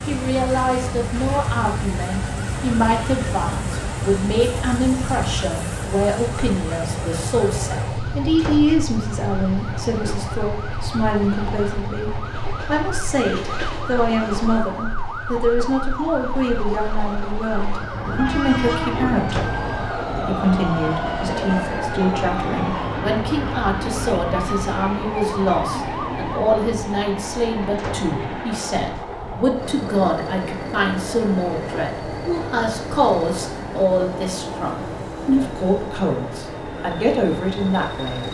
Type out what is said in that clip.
He realized that no argument he might advance would make an impression where opinions were so set. Indeed he is, Mrs. Allen, said Mrs. Thorpe, smiling complacently. I must say, though I am his mother, that there is not a more agreeable young man in the world. Won't you make her keep out? He continued, his teeth still chattering. When King Arthur saw that his army was lost, and all his knights slain but 2, he said, Would to God I could find Sir Mordred, who has caused all this trouble. You've caught colds, and get over it in that way.